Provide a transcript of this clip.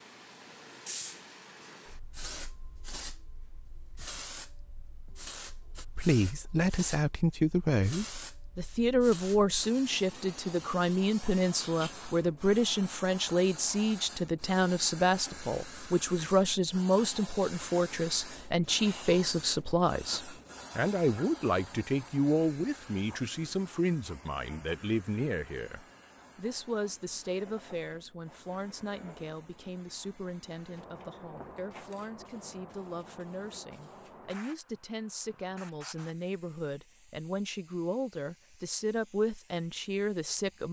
Please let us out into the road. The theatre of war soon shifted to the Crimean Peninsula, where the British and French laid siege to the town of Sebastopol, which was Russia's most important fortress and chief base of supplies. And I would like to take you all with me to see some friends of mine that live near here. This was the state of affairs when Florence Nightingale became the superintendent of the home. There, Florence conceived a love for nursing and used to tend sick animals in the neighborhood, and when she grew older, to sit up with and cheer the sick